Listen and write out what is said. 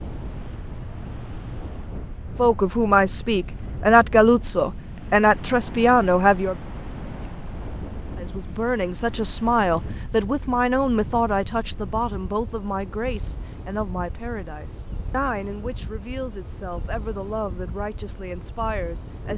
Folk of whom I speak, and at Galuzzo, and at Trespiano have your... eyes was burning such a smile, that with mine own methought I touched the bottom both of my grace and of my paradise. 9, in which reveals itself ever the love that righteously inspires, as